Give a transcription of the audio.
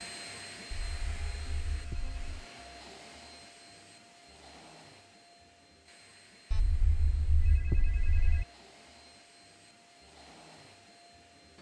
(no speech)